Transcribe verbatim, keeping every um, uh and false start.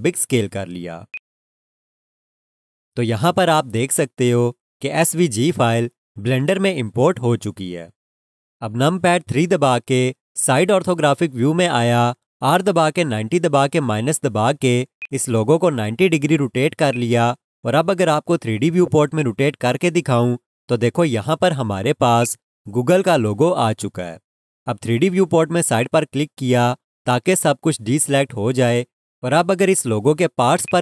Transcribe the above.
Big scale कर लिया। तो यहाँ पर आप देख सकते हो कि एस वी जी फाइल ब्लेंडर में इंपोर्ट हो चुकी है। अब नमपैड थ्री दबा के साइड ऑर्थोग्राफिक व्यू में आया, आर दबा के नाइन्टी दबा के माइनस दबा के इस लोगो को नाइन्टी डिग्री रोटेट कर लिया। और अब अगर आपको थ्री डी व्यू पोर्ट में रोटेट करके दिखाऊं तो देखो यहाँ पर हमारे पास गूगल का लोगो आ चुका है। अब थ्री डी व्यू पोर्ट में साइड पर क्लिक किया ताकि सब कुछ डीसेलेक्ट हो जाए। और अब अगर इस लोगो के पार्ट्स पर